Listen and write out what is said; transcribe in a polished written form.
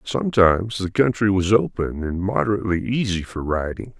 Sometimes the country was open and moderately easy for riding.